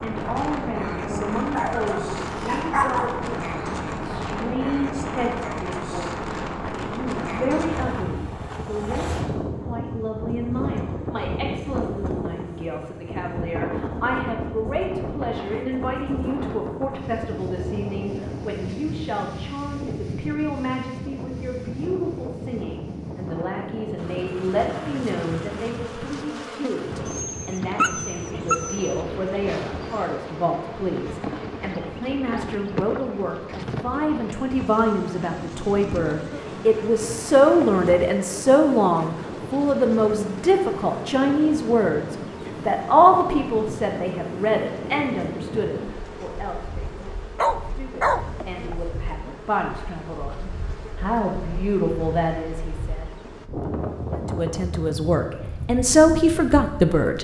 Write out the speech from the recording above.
In all things, among those green steadfast, very ugly, the rest quite lovely and mild. My excellent little nightingale, said the Cavalier, I have great pleasure in inviting you to a court festival this evening, when you shall charm His Imperial Majesty with your beautiful singing, and the lackeys and maids let it be known that they will please too, and that stands a good deal, for they are the hardest of all to please. And the playmaster wrote a work of 25 volumes about the toy bird. It was so learned and so long, full of the most difficult Chinese words, that all the people said they had read it and understood it, or else they were stupid and would have had their bodies trampled on. How beautiful that is, he said, to attend to his work, and so he forgot the bird.